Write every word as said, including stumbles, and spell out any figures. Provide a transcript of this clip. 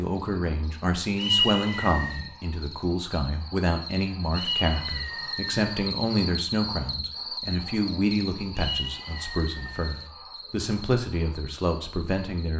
The Ochre Range are seen swelling calmly into the cool sky without any marked character, excepting only their snow crowns and a few weedy-looking patches of spruce and fir, the simplicity of their slopes preventing their